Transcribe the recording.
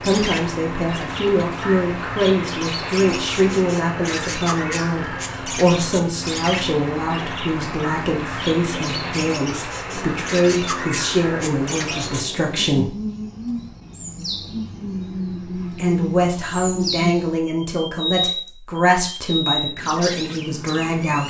Sometimes they pass a female feeling crazed with drink shrieking anathemas upon the world, or some slouching lout whose blackened face and hands betray his share in the work of destruction. And West hung dangling until Colette grasped him by the collar and he was dragged out.